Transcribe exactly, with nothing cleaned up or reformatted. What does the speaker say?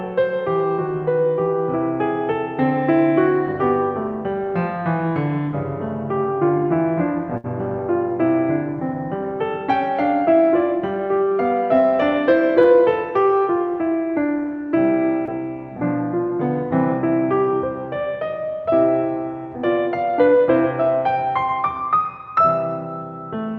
(no speech)